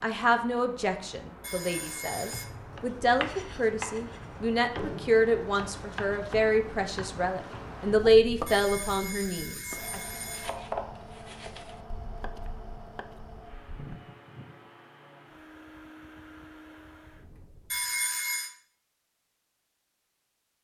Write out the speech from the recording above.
"I have no objection," the lady says. With delicate courtesy, Lunete procured at once for her a very precious relic, and the lady fell upon her knees.